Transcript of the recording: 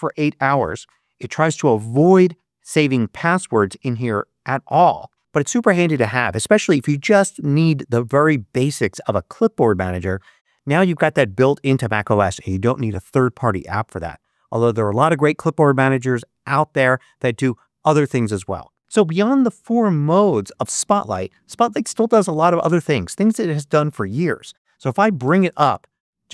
for 8 hours. It tries to avoid saving passwords in here at all. But it's super handy to have, especially if you just need the very basics of a clipboard manager. Now you've got that built into macOS and you don't need a third-party app for that. Although there are a lot of great clipboard managers out there that do other things as well. So beyond the 4 modes of Spotlight, Spotlight still does a lot of other things that it has done for years. So if I bring it up